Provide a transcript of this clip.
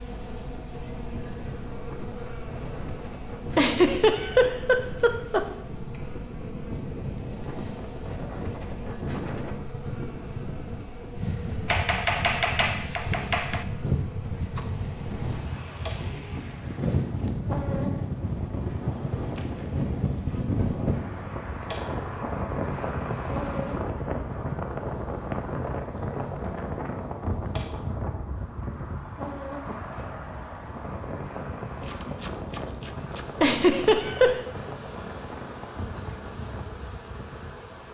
(no speech)